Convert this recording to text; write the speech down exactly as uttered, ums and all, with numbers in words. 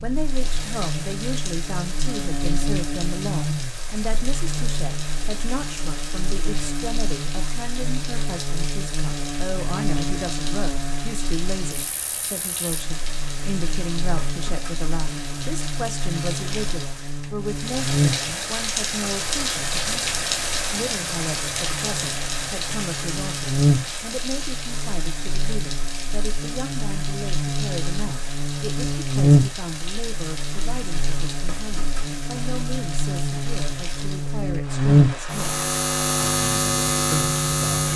When they reached home, they usually found tea had been served them alone, and that Missus Touchet had not shrunk from the extremity of handing her husband his cup. "Oh, I know he doesn't row. He's too lazy," said his lordship, indicating Ralph Touchet with a laugh. This question was irregular, for with most persons one had no occasion to answer. Little, however, for the present, had come of his offer, and it may be confided to the reader that if the young man delayed to carry them out, it was because he found the labour of providing for his companion by no means so severe as to require extraneous help.